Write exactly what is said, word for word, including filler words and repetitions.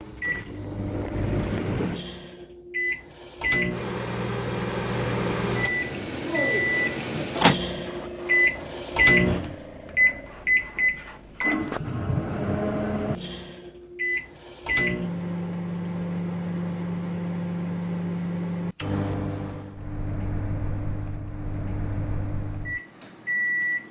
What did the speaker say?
(no speech)